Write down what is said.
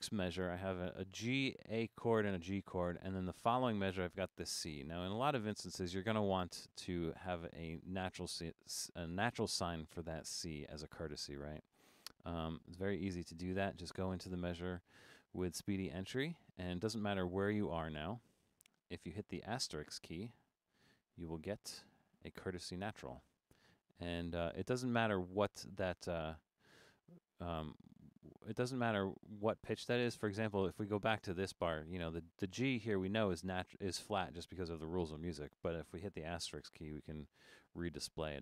next measure, I have a G, A chord, and a G chord, and then the following measure, I've got the C. Now, in a lot of instances, you're going to want to have a natural sign for that C as a courtesy, right? It's very easy to do that. Just go into the measure with speedy entry, and it doesn't matter where you are now. If you hit the asterisk key, you will get a courtesy natural. And it doesn't matter what that it doesn't matter what pitch that is. For example, if we go back to this bar, you know, the G here we know is flat just because of the rules of music. But if we hit the asterisk key, we can redisplay it.